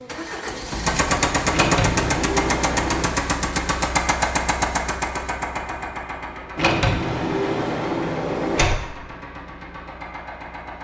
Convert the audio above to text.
(no speech)